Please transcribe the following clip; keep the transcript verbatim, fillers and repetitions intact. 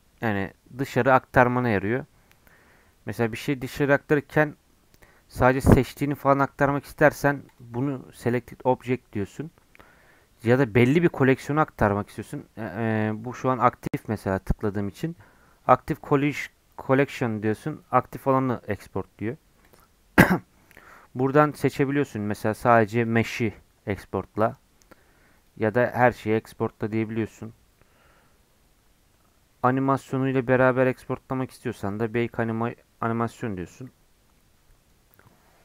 yani dışarı aktarmana yarıyor. Mesela bir şey dışarı aktarırken sadece seçtiğini falan aktarmak istersen bunu selected object diyorsun. Ya da belli bir koleksiyonu aktarmak istiyorsun. Ee, bu şu an aktif mesela tıkladığım için. Active collection diyorsun. Aktif olanı export diyor. Buradan seçebiliyorsun. Mesela sadece mesh'i exportla. Ya da her şeyi exportla diyebiliyorsun. Animasyonuyla beraber exportlamak istiyorsan da bake anima animasyon diyorsun.